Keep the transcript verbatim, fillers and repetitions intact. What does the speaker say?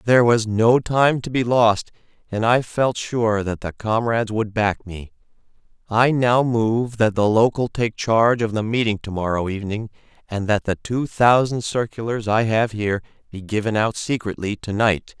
There was no time to be lost, and I felt sure that the comrades would back me. I now move that the local take charge of the meeting tomorrow evening, and that the two thousand circulars I have here be given out secretly tonight.